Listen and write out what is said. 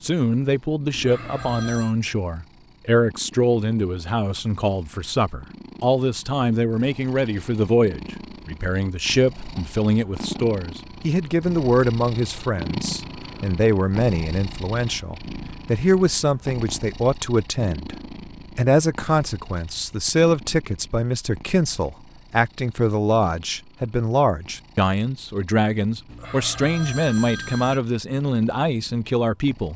Soon they pulled the ship up on their own shore. Eric strolled into his house and called for supper. All this time they were making ready for the voyage, repairing the ship and filling it with stores. He had given the word among his friends, and they were many and influential, that here was something which they ought to attend. And as a consequence, the sale of tickets by Mr. Kinsel, acting for the lodge, had been large. Giants or dragons or strange men might come out of this inland ice and kill our people.